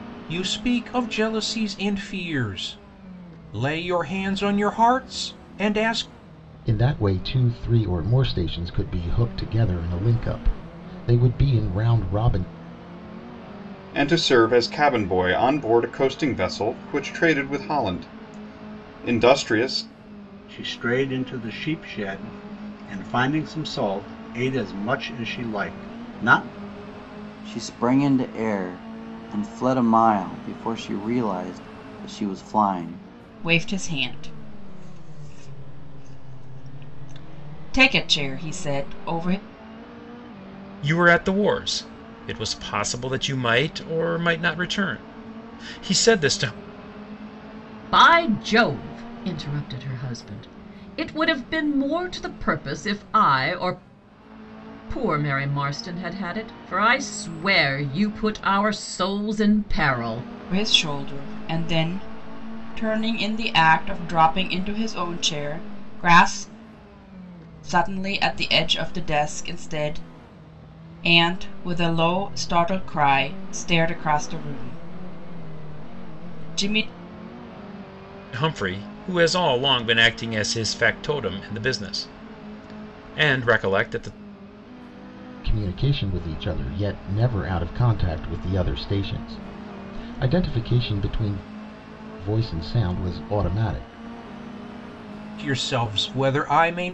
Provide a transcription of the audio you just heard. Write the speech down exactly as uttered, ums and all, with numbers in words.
You speak of jealousies and fears. Lay your hands on your hearts, and ask. In that way two, three, or more stations could be hooked together in a link-up. They would be in round-robin. And to serve as cabin boy on board a coasting vessel which traded with Holland. Industrious, she strayed into the sheep shed, and finding some salt, ate as much as she liked. Not. She sprang into air and fled a mile before she realized that she was flying. Waved his hand. Take a chair, he said, over it. You were at the wars. It was possible that you might or might not return. He said this to... By Jove, interrupted her husband. It would have been more to the purpose if I or poor Mary Marston had had it, for I swear you put our souls in peril. His shoulder, and then, turning in the act of dropping into his own chair, grasped suddenly at the edge of the desk instead, and, with a low, startled cry, stared across the room. Jimmy Humphrey, who has all along been acting as his factotum in the business. And recollect that the communication with each other, yet never out of contact with the other stations. Identification between voice and sound was automatic. Yourselves whether I may